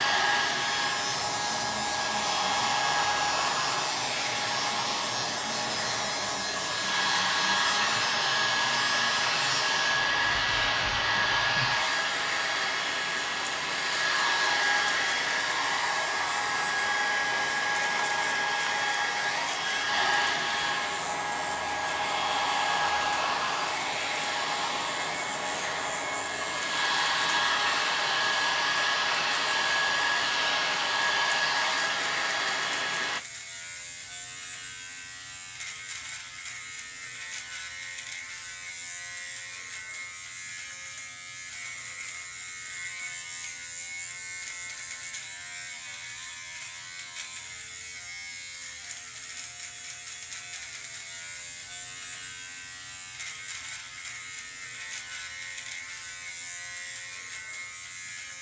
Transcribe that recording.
(no speech)